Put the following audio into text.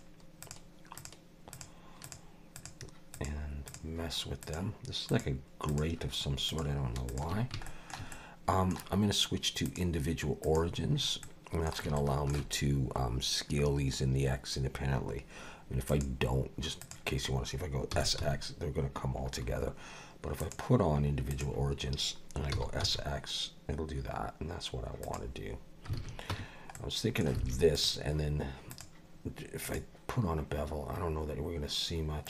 and mess with them. This is like a grate of some sort. I don't know why. I'm going to switch to individual origins, and that's going to allow me to scale these in the X independently. And if I don't, just in case you want to see, if I go SX, they're going to come all together. But if I put on individual origins and I go SX, it'll do that, and that's what I want to do. I was thinking of this, and then if I put on a bevel, I don't know that we're going to see much.